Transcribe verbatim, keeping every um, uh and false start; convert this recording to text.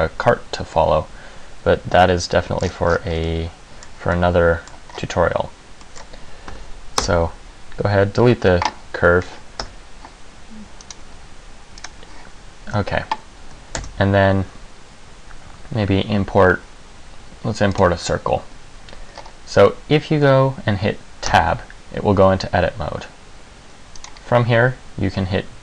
a cart to follow, but that is definitely for a for another tutorial. So go ahead, delete the curve. Okay, and then maybe import, let's import a circle. So if you go and hit tab, it will go into edit mode. From here you can hit